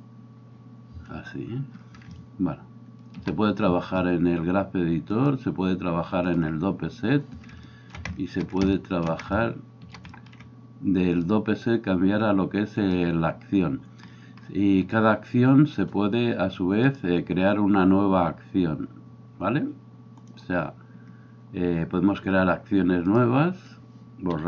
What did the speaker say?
Así. Bueno, se puede trabajar en el Graph Editor, se puede trabajar en el DOPSet y se puede trabajar del DOPSet cambiar a lo que es la acción. Y cada acción se puede a su vez crear una nueva acción, ¿vale? O sea, podemos crear acciones nuevas, borrar